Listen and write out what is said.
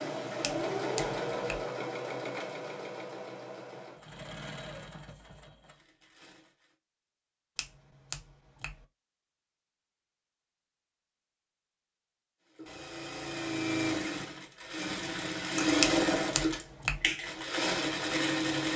(no speech)